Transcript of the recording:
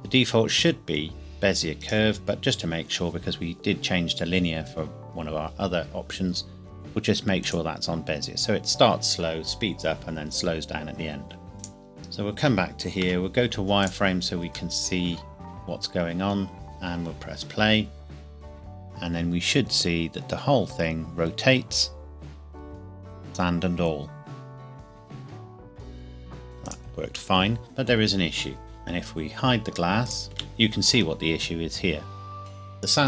The default should be Bezier curve, but just to make sure, because we did change to linear for one of our other options, we'll just make sure that's on Bezier. So it starts slow, speeds up, and then slows down at the end. So we'll come back to here, we'll go to wireframe so we can see what's going on, and we'll press play. And then we should see that the whole thing rotates, sand and all. That worked fine, but there is an issue. And if we hide the glass, you can see what the issue is here. The sand